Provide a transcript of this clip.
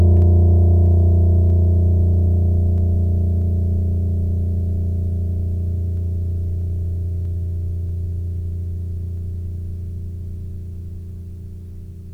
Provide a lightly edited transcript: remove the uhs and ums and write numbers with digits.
(no speech)